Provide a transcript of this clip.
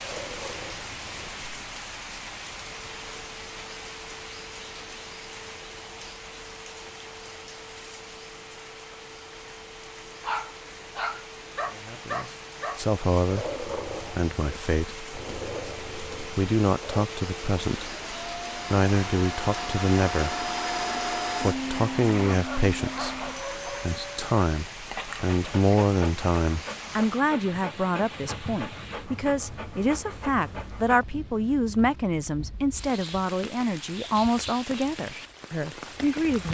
Itself, however, and my fate, we do not talk to the present, neither do we talk to the never. For talking we have patience, and time, and more than time. I'm glad you have brought up this point, because it is a fact that our people use mechanisms instead of bodily energy almost altogether. And greeted